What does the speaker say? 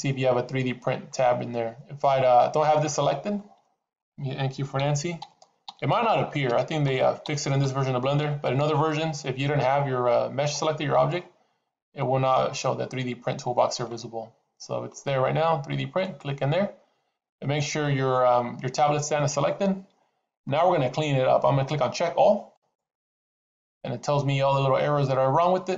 see if you have a 3D print tab in there. If I don't have this selected, NQ for Nancy, it might not appear. I think they fixed it in this version of Blender, but in other versions, if you don't have your mesh selected, your object, it will not show the 3D print toolbox here visible. So it's there right now, 3D print, click in there, and make sure your tablet stand is selected. Now we're going to clean it up. I'm going to click on check all, and it tells me all the little errors that are wrong with it.